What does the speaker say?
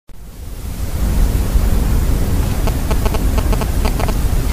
(no speech)